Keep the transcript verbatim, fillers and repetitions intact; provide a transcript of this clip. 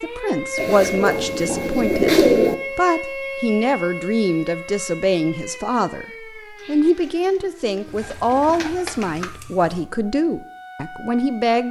The prince was much disappointed, but he never dreamed of disobeying his father, and he began to think with all his might what he could do. When he begged